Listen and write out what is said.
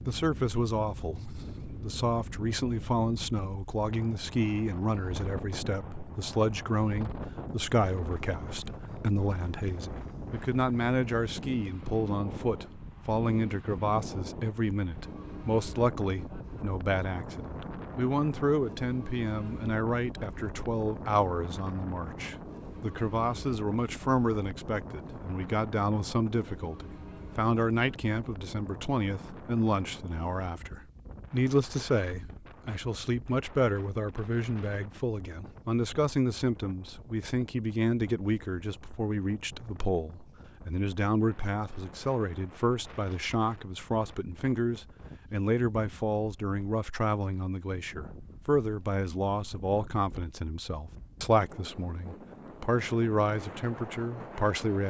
The surface was awful, the soft, recently fallen snow clogging the ski and runners at every step, the sludge growing, the sky overcast, and the land hazy. We could not manage our ski and pulled on foot, falling into crevasses every minute. Most luckily, no bad accident. We won through at 10 p.m. and I write after 12 hours on the march. The crevasses were much firmer than expected, and we got down with some difficulty. Found our night camp of December 20th and lunched an hour after. Needless to say, I shall sleep much better with our provision bag full again. On discussing the symptoms, we think he began to get weaker just before we reached the pole, and then his downward path was accelerated first by the shock of his frostbitten fingers, and later by falls during rough traveling on the glacier, further by his loss of all confidence in himself. Slack this morning, partially rise of temperature, partially